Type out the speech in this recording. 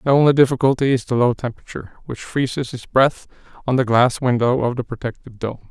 The only difficulty is the low temperature, which freezes his breath on the glass window of the protective dome.